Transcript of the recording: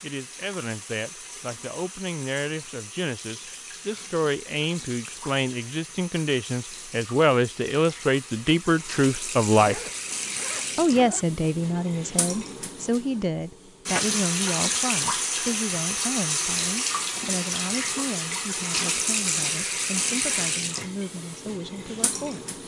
It is evident that, like the opening narratives of Genesis, this story aimed to explain existing conditions as well as to illustrate the deeper truths of life. "Oh yes," said Davy, nodding his head. "So he did. That was when we all cried. So you won't tell him, Polly. And as an honest man, you cannot help caring about it and sympathizing with the movement and so wishing to work for it."